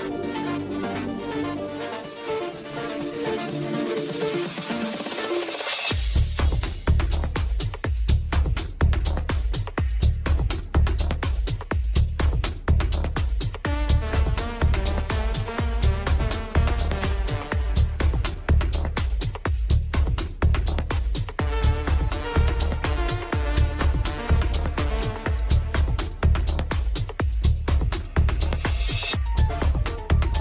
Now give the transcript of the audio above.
(no speech)